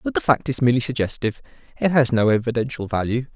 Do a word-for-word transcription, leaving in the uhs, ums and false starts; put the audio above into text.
but the fact is merely suggestive. It has no evidential value,